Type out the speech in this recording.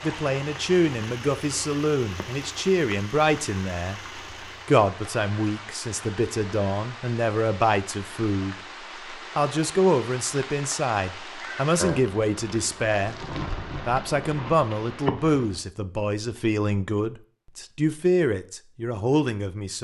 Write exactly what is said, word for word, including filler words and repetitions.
They're playing a tune in McGuffey's saloon, and it's cheery and bright in there. God, but I'm weak since the bitter dawn, and never a bite of food. I'll just go over and slip inside. I mustn't give way to despair. Perhaps I can bum a little booze if the boys are feeling good. Do you fear it? You're a holding of me so.